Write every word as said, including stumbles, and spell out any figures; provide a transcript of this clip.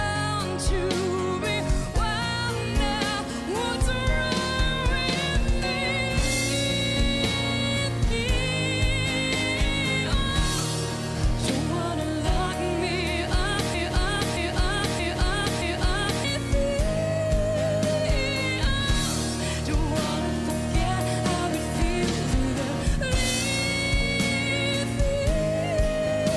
(no speech)